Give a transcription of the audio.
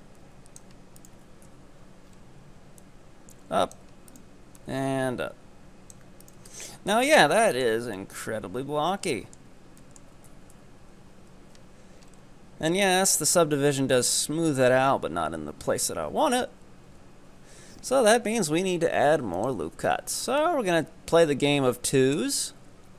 Up. And up. Now, yeah, that is incredibly blocky. And yes, the subdivision does smooth that out, but not in the place that I want it. So that means we need to add more loop cuts. So we're going to play the game of 2s.